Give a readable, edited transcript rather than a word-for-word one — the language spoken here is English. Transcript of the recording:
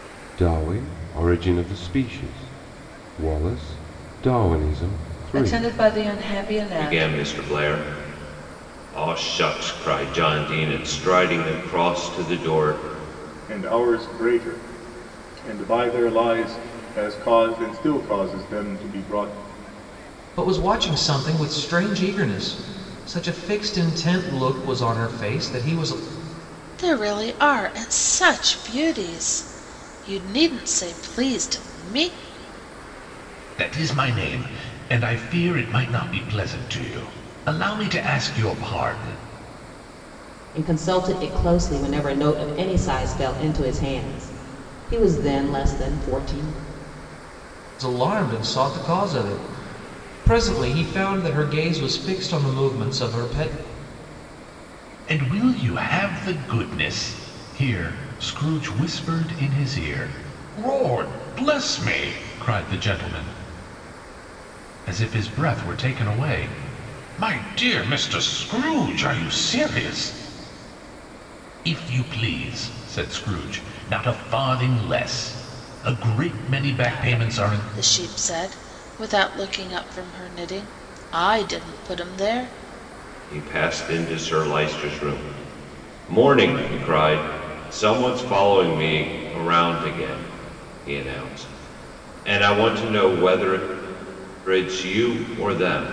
Darwin, Origin of the Species. Wallace, Darwinism 3. Attended by the unhappy anatomist. Began Mr. Blair. "Aw, shucks," cried John Dean, and striding across to the door. "And ours greater, and by their lies has caused and still causes them to be brought." But was watching something with strange eagerness. Such a fixed, intent look was on her face that he was... "There really are, and such beauties. You needn't say please to me." "That is my name, and I fear it might not be pleasant to you. Allow me to ask your pardon." And consulted it closely whenever a note of any size fell into his hands. He was then less than 14. He was alarmed and sought the cause of it. Presently he found that her gaze was fixed on the movements of her pet. "And will you have the goodness?" Here Scrooge whispered in his ear. "Lord, bless me!" cried the gentleman, as if his breath were taken away. "My dear Mr. Scrooge, are you serious?" "If you please," said Scrooge, "not a farthing less. A great many back payments are in..." The sheep said, without looking up from her knitting. "I didn't put 'em there." He passed into Sir Leicester's room. "Morning," he cried. "Someone's following me around again," he announced. "And I want to know whether it's you or them."